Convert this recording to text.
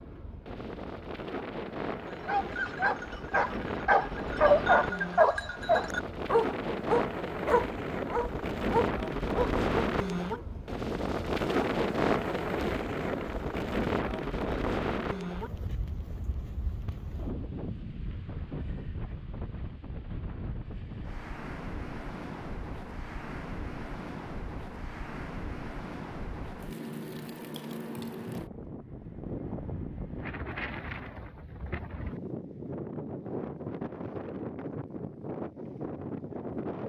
(no speech)